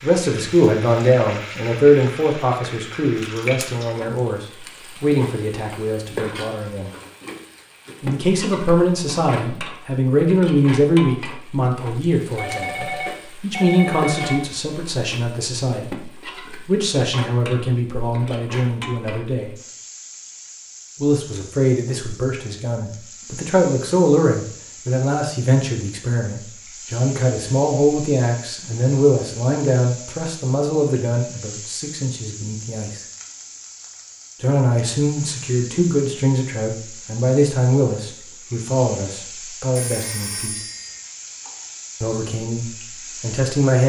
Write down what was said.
The rest of the school had gone down, and the 3rd and 4th officers' crews were resting on their oars, waiting for the attack whales to break water again. In the case of a permanent society, having regular meetings every week, month, or year, for example, each meeting constitutes a separate session of the society, which session, however, can be prolonged by adjourning to another day. Willis was afraid that this would burst his gun, but the trout looked so alluring that at last he ventured the experiment. John cut a small hole with the axe, and then Willis, lying down, thrust the muzzle of the gun about 6 inches beneath the ice. John and I soon secured 2 good strings of trout, and by this time Willis, who had followed us, thought it best to make peace. And overcame me, and testing my head